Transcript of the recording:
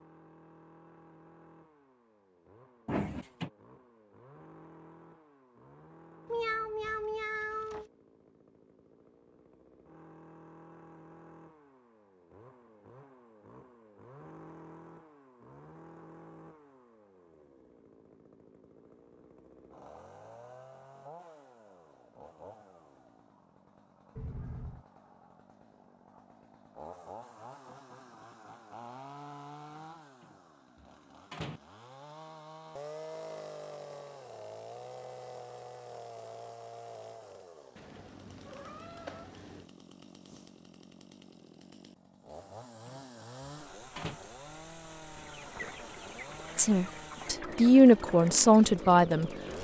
The unicorn sauntered by them,